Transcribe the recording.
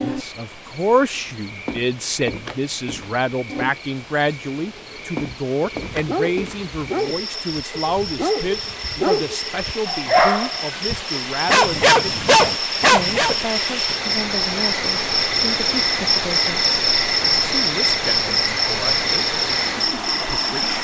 Of course you did, said Mrs. Rattle, backing gradually to the door and raising her voice to its loudest pitch for the special behoof of Mr. Rattle and the kitchen. Para efectos que sean vergonzosos, científicos y de eso. I've seen this gentleman before, I think. Mr. Pickwick